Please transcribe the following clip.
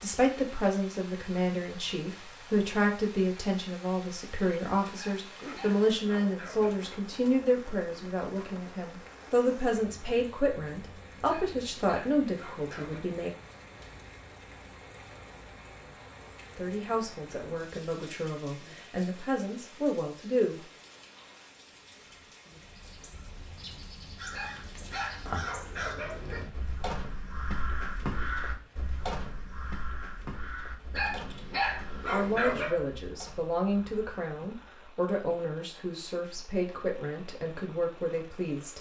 Despite the presence of the commander-in-chief, who attracted the attention of all the superior officers, the militiamen and soldiers continued their prayers without looking at him. Though the peasants paid quit rent, Alpátych thought no difficulty would be made. 30 households at work in Bogucharovo, and the peasants were well-to-do. Our large villages belonging to the crown or to owners whose serfs paid quit rent and could work where they pleased.